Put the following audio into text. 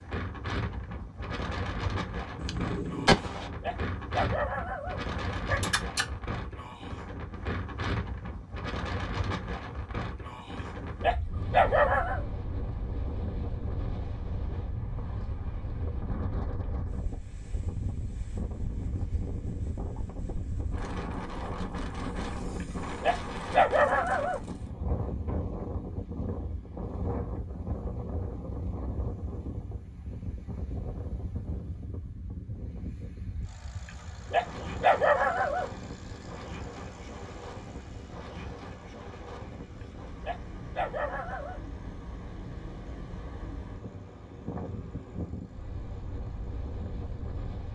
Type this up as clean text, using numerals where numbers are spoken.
(no speech)